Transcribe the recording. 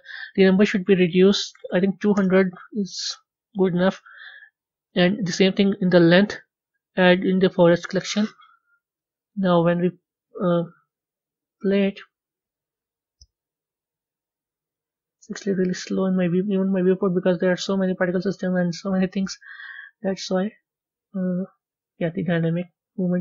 the number should be reduced. I think 200 is good enough. And the same thing in the length, add in the forest collection. Now when we play it, it's actually really slow in my viewport because there are so many particle systems and so many things. That's why yeah, the dynamic movement